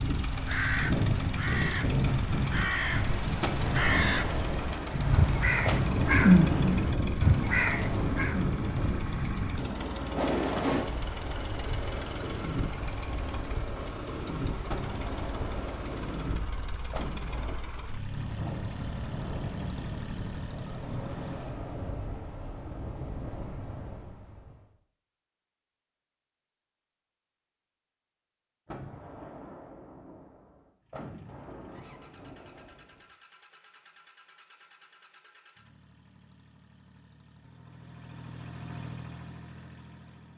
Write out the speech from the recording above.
(no speech)